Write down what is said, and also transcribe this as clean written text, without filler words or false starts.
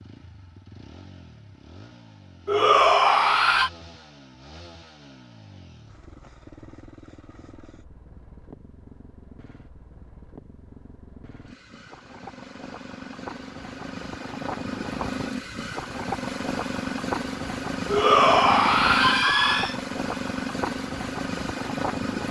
(no speech)